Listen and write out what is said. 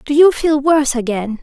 Do you feel worse again?